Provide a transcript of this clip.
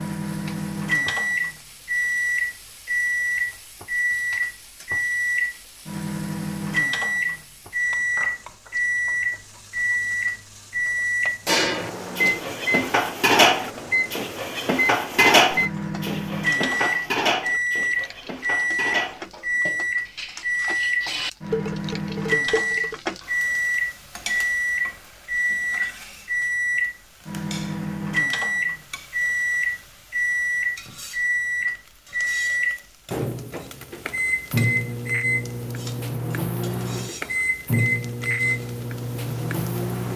(no speech)